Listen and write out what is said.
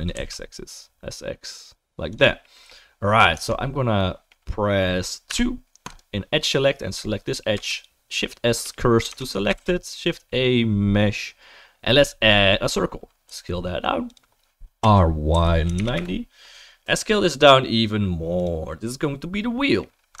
in the x-axis as x, like that. All right, so I'm gonna press 2 in edge select and select this edge. Shift S cursor to select it. Shift A mesh, and let's add a circle. Scale that down. RY90. And scale this down even more. This is going to be the wheel.